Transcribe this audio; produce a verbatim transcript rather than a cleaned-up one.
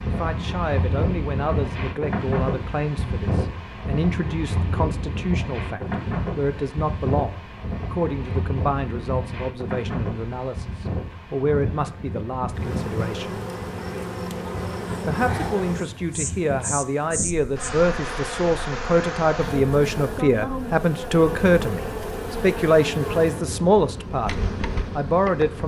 fight shy of it only when others neglect all other claims for this and introduce the constitutional factor where it does not belong, according to the combined results of observation and analysis, or where it must be the last consideration. Perhaps it will interest you to hear how the idea that birth is the source and prototype of the emotion of fear happened to occur to me. Speculation plays the smallest part in it. I borrowed it from